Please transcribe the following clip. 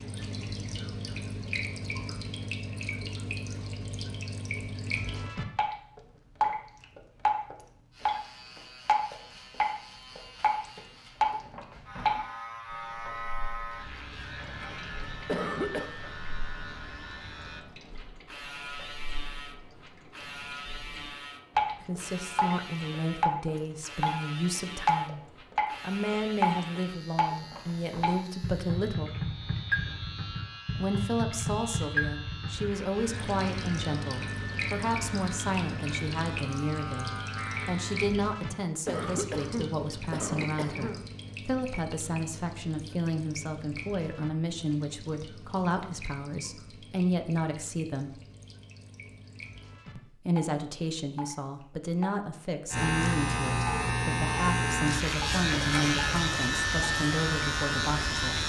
Consists not in the length of days, but in the use of time. A man may have lived long, and yet lived but a little. When Philip saw Sylvia, she was always quiet and gentle, perhaps more silent than she had been a year ago, and she did not attend so briskly to what was passing around her. Philip had the satisfaction of feeling himself employed on a mission which would call out his powers, and yet not exceed them. In his agitation he saw, but did not affix any meaning to it, that the half of some sort of formula among the contents thus turned over before the box was left.